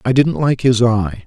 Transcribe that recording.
I didn't like his eye.